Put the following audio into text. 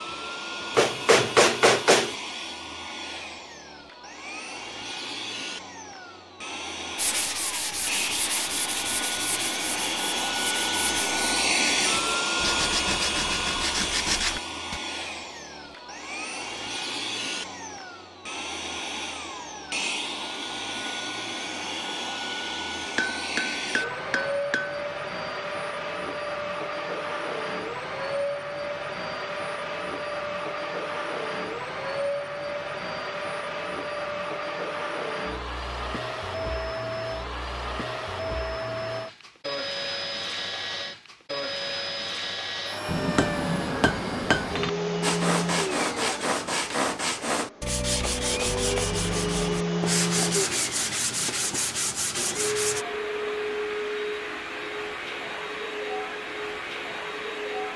(no speech)